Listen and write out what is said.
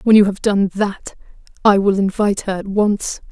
When you have done that, I will invite her at once.